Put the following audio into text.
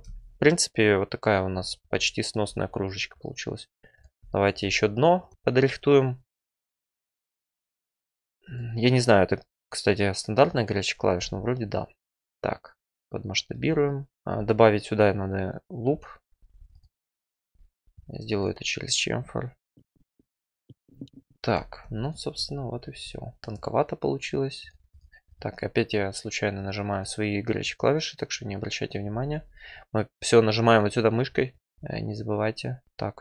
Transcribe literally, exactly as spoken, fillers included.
В принципе, вот такая у нас почти сносная кружечка получилась. Давайте еще дно подрихтуем. Я не знаю, это, кстати, стандартная горячая клавиша, но вроде да. Так, подмасштабируем. Добавить сюда надо луп. Я сделаю это через chamfer. Так, ну, собственно, вот и все. Тонковато получилось. Так, опять я случайно нажимаю свои горячие клавиши, так что не обращайте внимания. Мы все нажимаем вот сюда мышкой, не забывайте. Так,